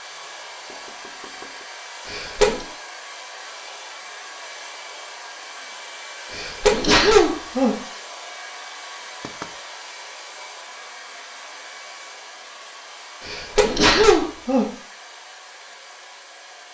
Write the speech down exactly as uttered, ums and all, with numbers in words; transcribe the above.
Oh.